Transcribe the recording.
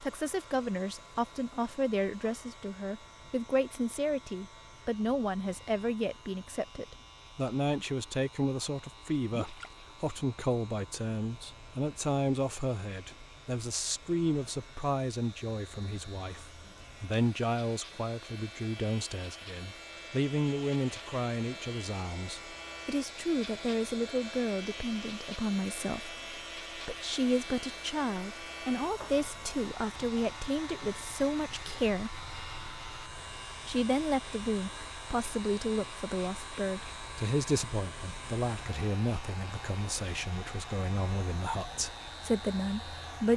Successive governors often offer their addresses to her with great sincerity, but no one has ever yet been accepted. That night she was taken with a sort of fever, hot and cold by turns, and at times off her head. There was a scream of surprise and joy from his wife. Then Giles quietly withdrew downstairs again, leaving the women to cry in each other's arms. It is true that there is a little girl dependent upon myself, but she is but a child, and all this too after we had tamed it with so much care. She then left the room, possibly to look for the lost bird. To his disappointment, the lad could hear nothing of the conversation which was going on within the hut. Said the nun, but